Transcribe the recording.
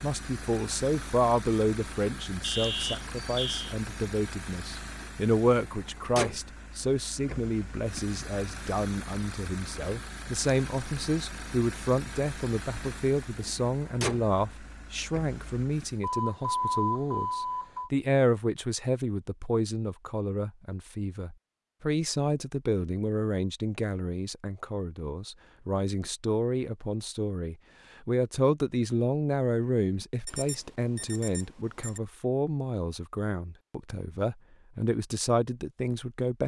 must we fall so far below the French in self-sacrifice and devotedness, in a work which Christ so signally blesses as done unto himself? The same officers who would front death on the battlefield with a song and a laugh shrank from meeting it in the hospital wards, the air of which was heavy with the poison of cholera and fever. 3 sides of the building were arranged in galleries and corridors, rising story upon story. We are told that these long narrow rooms, if placed end to end, would cover 4 miles of ground. Looked over, and it was decided that things would go better.